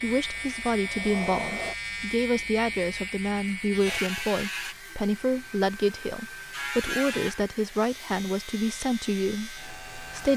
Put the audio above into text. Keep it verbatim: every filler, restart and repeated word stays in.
He wished his body to be embalmed. He gave us the address of the man we were to employ, Pennifer Ludgate Hill, with orders that his right hand was to be sent to you.